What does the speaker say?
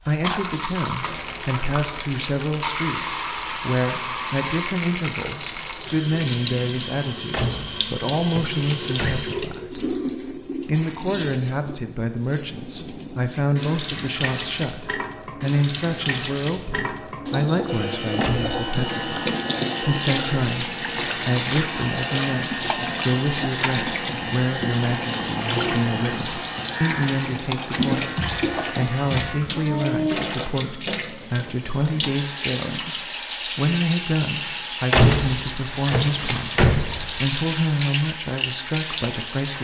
I entered the town, and passed through several streets, where, at different intervals, stood men in various attitudes, but all motionless and petrified. In the quarter inhabited by the merchants, I found most of the shops shut, and in such as were open, I likewise found the people petrified, and spent time, as with them every night, till with regret, where your Majesty has been a witness, we undertake the point, and how I safely arrived at the port after 20 days' sailing. When I had done, I told him to perform his promise, and told him how much I was struck by the frightful